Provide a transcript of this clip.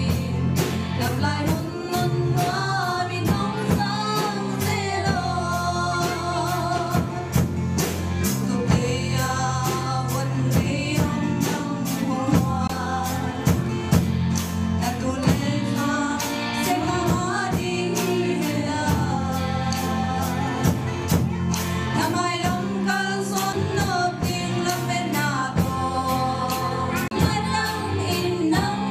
(no speech)